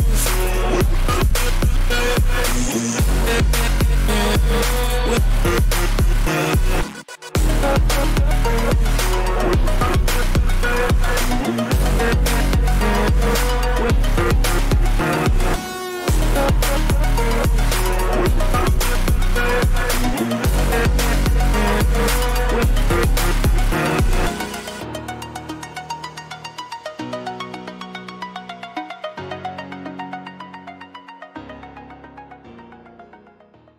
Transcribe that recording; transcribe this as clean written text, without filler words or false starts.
(no speech)